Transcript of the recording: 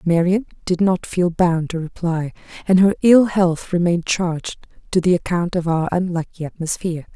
Marian did not feel bound to reply, and her ill health remained charged to the account of our unlucky atmosphere.